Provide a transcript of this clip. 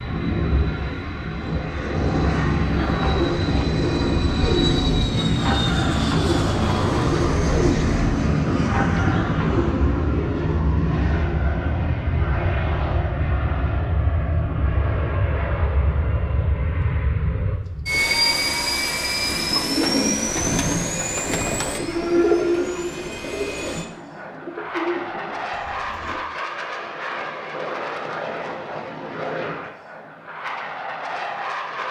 (no speech)